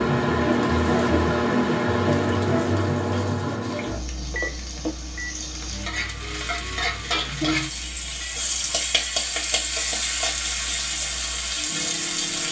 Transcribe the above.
(no speech)